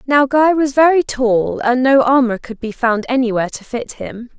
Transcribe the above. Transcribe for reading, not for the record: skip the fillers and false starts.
Now Guy was very tall and no armor could be found anywhere to fit him.